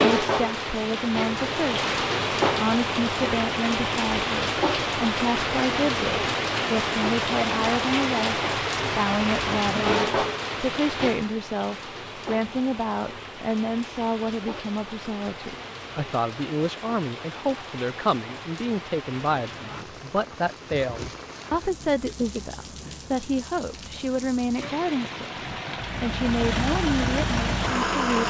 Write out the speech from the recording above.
Each jackal was among the first. Honest Mr. Bantling beside her, and Caspar Goodrich, lifting his head higher than the rest, bowing it rather, quickly straightened herself, glancing about, and then saw what had become of her solitude. I thought of the English army, and hoped for their coming, and being taken by them, but that failed. Papa said to Isabel that he hoped she would remain at Gardingsville, and she made no immediate motion to leave